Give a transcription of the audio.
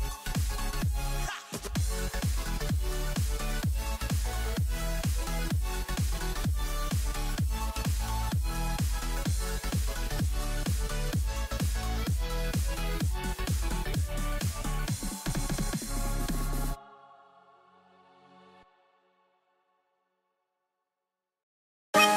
(no speech)